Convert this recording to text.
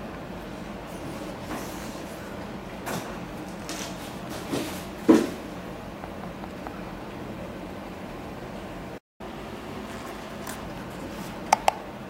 (no speech)